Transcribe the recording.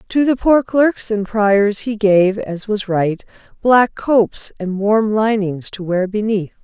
To the poor clerks and priors he gave, as was right, black copes and warm linings to wear beneath.